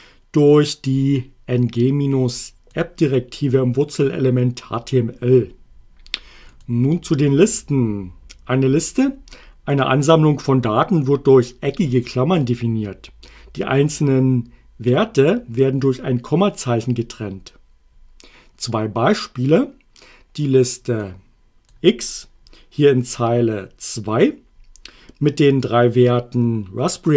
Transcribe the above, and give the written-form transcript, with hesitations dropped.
durch die ng-app-Direktive im Wurzelelement HTML. Nun zu den Listen. Eine Liste, eine Ansammlung von Daten, wird durch eckige Klammern definiert. Die einzelnen Werte werden durch ein Kommazeichen getrennt. 2 Beispiele. Die Liste X, hier in Zeile 2, mit den 3 Werten Raspberry